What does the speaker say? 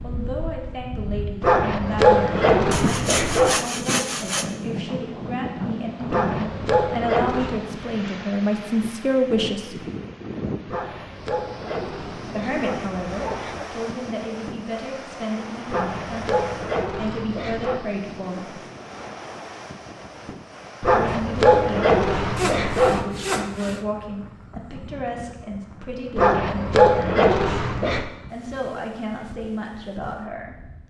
Although I thank the lady and if she would grant me an interview and allow me to explain to her my sincere wishes. The hermit, however, told him that it would be better to spend the evening at the and to be further prayed for. Which we were walking a picturesque and pretty building, and so I cannot say much about her.